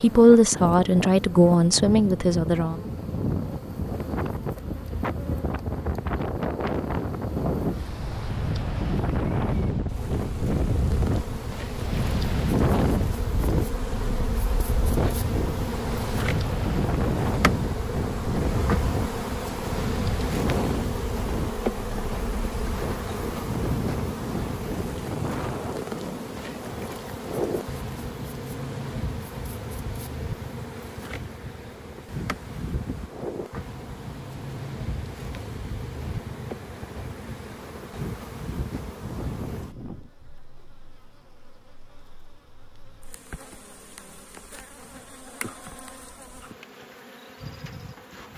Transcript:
He pulled this hard and tried to go on swimming with his other arm.